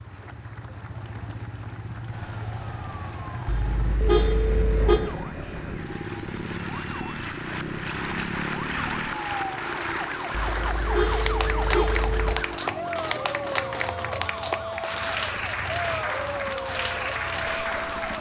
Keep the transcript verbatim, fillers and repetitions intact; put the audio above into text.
(no speech)